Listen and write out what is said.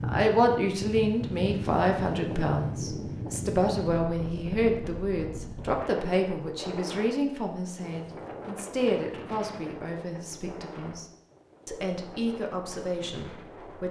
I want you to lend me £500. Mr. Butterwell, when he heard the words, dropped the paper which he was reading from his hand and stared at Crosby over his spectacles. And eager observation